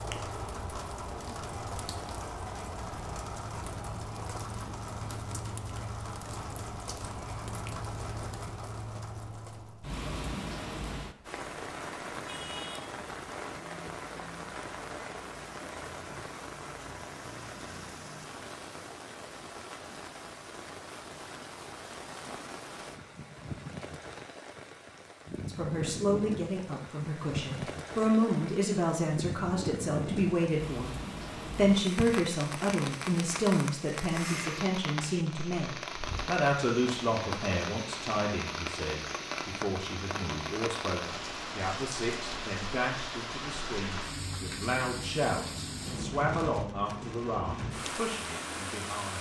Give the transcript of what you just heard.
For her slowly getting up from her cushion. For a moment, Isabel's answer caused itself to be waited for. Then she heard herself uttering in the stillness that Pansy's attention seemed to make. "Cut out a loose lock of hair once tied in," he said, before she had moved or spoken. The other 6 then dashed into the stream with loud shouts and swam along after the raft, pushing it from behind.